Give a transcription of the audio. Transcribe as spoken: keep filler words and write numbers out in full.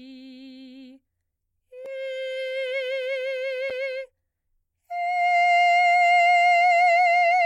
(no speech)